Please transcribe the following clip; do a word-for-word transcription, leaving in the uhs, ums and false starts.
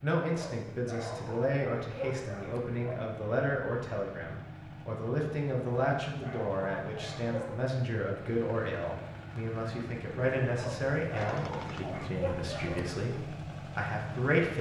No instinct bids us to delay or to hasten the opening of the letter or telegram, or the lifting of the latch of the door at which stands the messenger of good or ill, unless you think it right and necessary, and, she continued mischievously, I have great faith